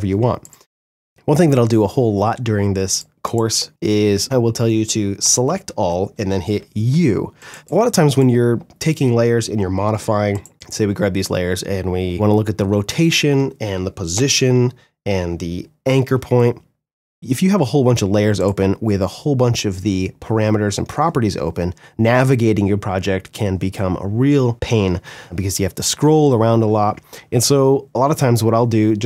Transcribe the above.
you want. One thing that I'll do a whole lot during this course is I will tell you to select all and then hit U. A lot of times when you're taking layers and you're modifying, say we grab these layers and we want to look at the rotation and the position and the anchor point. If you have a whole bunch of layers open with a whole bunch of the parameters and properties open, navigating your project can become a real pain because you have to scroll around a lot. And so a lot of times what I'll do,